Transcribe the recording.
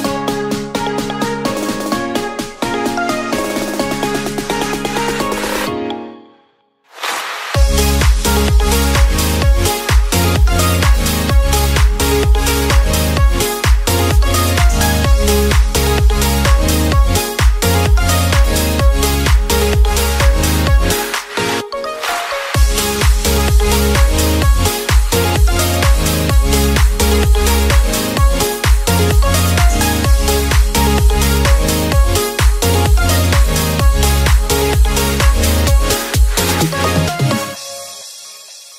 (no speech)